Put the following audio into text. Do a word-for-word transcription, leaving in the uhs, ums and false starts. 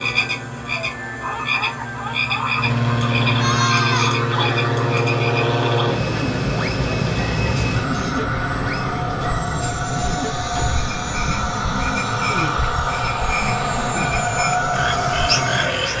(no speech)